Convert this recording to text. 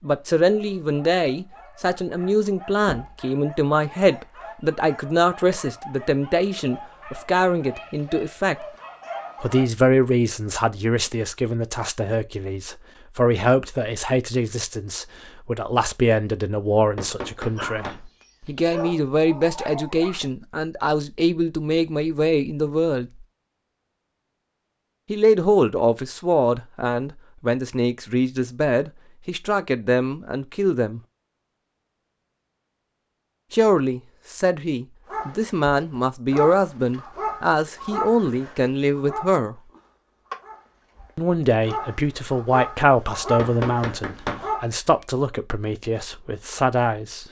But suddenly one day such an amusing plan came into my head that I could not resist the temptation of carrying it into effect. For these very reasons had Eurystheus given the task to Hercules, for he hoped that his hated existence would at last be ended in a war in such a country. He gave me the very best education, and I was able to make my way in the world. He laid hold of his sword, and, when the snakes reached his bed, he struck at them and killed them. "Surely," said he, "this man must be your husband, as he only can live with her." One day a beautiful white cow passed over the mountain, and stopped to look at Prometheus with sad eyes.